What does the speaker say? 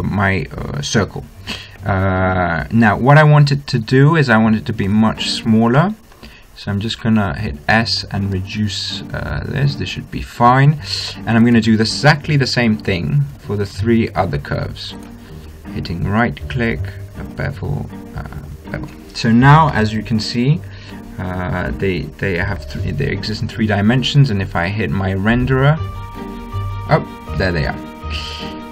my circle. Now what I wanted to do is I want it to be much smaller, so I'm just gonna hit S and reduce this should be fine, and I'm gonna do exactly the same thing for the 3 other curves, hitting right click, bevel, bevel. So now as you can see they exist in 3 dimensions, and if I hit my renderer, oh, there they are.